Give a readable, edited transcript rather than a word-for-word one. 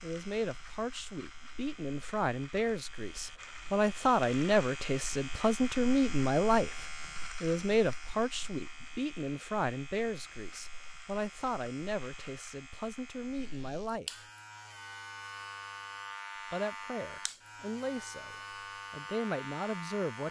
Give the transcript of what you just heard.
It was made of parched wheat, beaten and fried in bear's grease, but I thought I never tasted pleasanter meat in my life. It was made of parched wheat, beaten and fried in bear's grease, but I thought I never tasted pleasanter meat in my life. But at prayer, and lay so, that they might not observe what